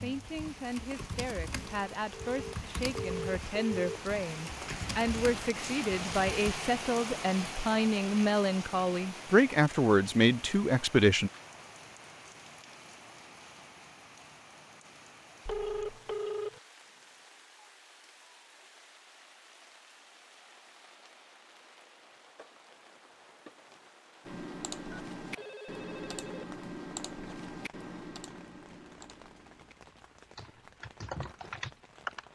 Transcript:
Faintings and hysterics had at first shaken her tender frame, and were succeeded by a settled and pining melancholy. Drake afterwards made 2 expeditions.